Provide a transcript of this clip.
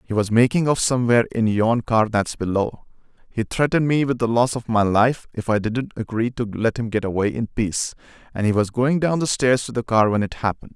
He was making off somewhere in yon car that's below. He threatened me with the loss of my life if I didn't agree to let him get away in peace, and he was going down the stairs to the car when it happened.